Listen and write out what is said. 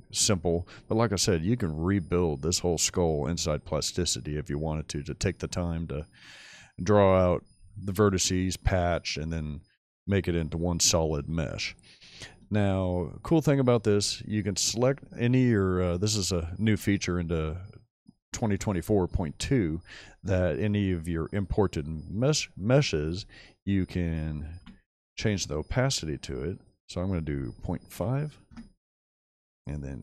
simple. But like I said, you can rebuild this whole skull inside plasticity if you wanted to take the time to draw out the vertices, patch, and then make it into one solid mesh. Now, cool thing about this, you can select any of your, this is a new feature into 2024.2, that any of your imported meshes, you can change the opacity to it. So I'm going to do 0.5 and then